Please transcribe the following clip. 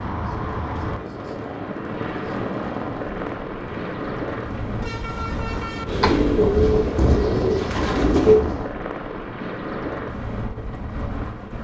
(no speech)